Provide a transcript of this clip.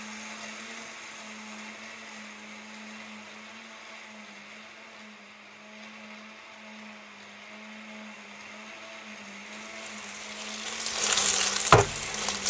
(no speech)